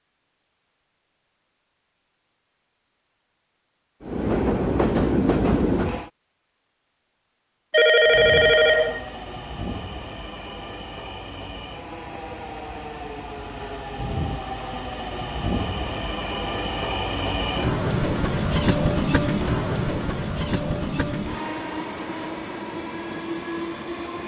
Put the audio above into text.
(no speech)